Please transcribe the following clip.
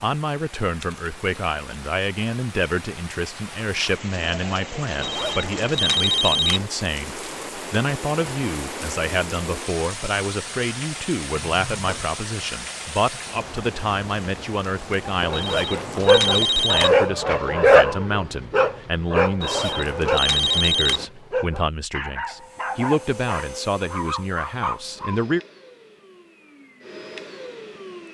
On my return from Earthquake Island, I again endeavored to interest an airship man in my plan, but he evidently thought me insane. Then I thought of you, as I had done before, but I was afraid you too would laugh at my proposition. But up to the time I met you on Earthquake Island, I could form no plan for discovering Phantom Mountain, and learning the secret of the Diamond Makers, went on Mr. Jenks. He looked about and saw that he was near a house. In the rear